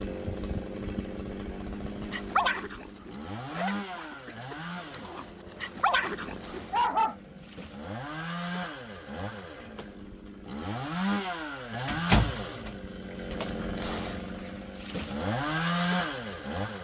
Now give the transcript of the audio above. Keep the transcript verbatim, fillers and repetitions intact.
(no speech)